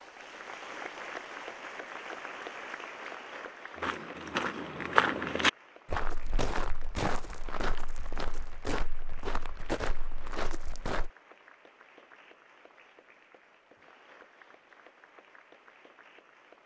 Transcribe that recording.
(no speech)